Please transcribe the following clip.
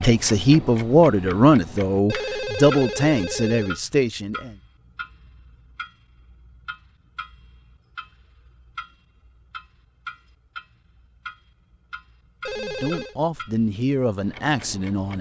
Takes a heap of water to run it though, double tanks at every station. Don't often hear of an accident on